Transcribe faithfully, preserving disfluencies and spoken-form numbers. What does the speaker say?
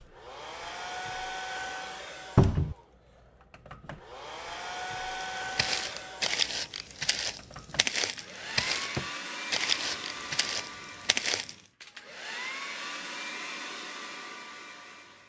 (no speech)